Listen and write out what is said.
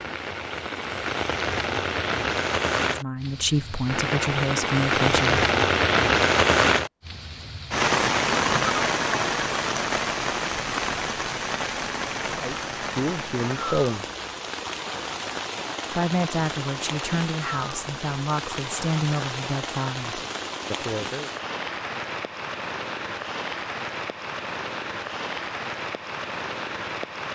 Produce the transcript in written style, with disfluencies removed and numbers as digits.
The chief point of Richard Hill's communication. She was stolen. 5 minutes afterward, she returned to the house and found Locksley standing over her dead father. The poor girl.